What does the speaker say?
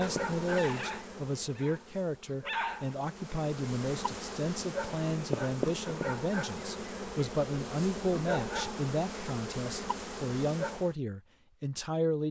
past middle age of a severe character, and occupied in the most extensive plans of ambition or vengeance, was but an unequal match in that contest for a young courtier entirely